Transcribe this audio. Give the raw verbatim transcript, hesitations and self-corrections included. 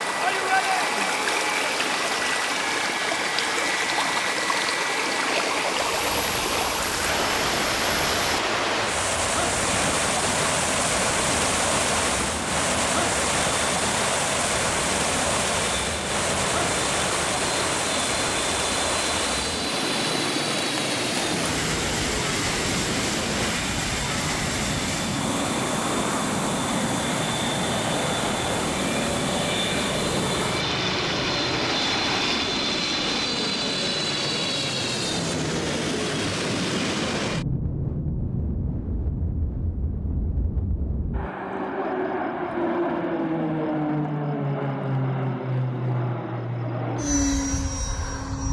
Are you ready?